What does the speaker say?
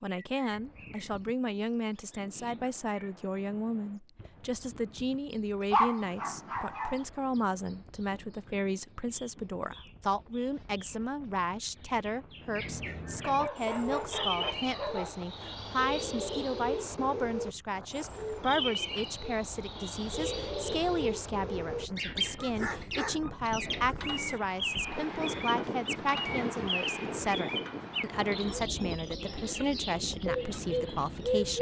When I can, I shall bring my young man to stand side by side with your young woman, just as the genie in the Arabian Nights brought Prince Caerlmazen to match with the fairies Princess Bedora. Salt wound, eczema, rash, tetter, herpes, scald head, milk scald, plant poisoning, hives, mosquito bites, small burns or scratches, barber's itch, parasitic diseases, scaly or scabby eruptions of the skin, itching piles, acne, psoriasis, pimples, blackheads, cracked hands and lips, etc., and uttered in such manner that the person addressed should not perceive the qualification.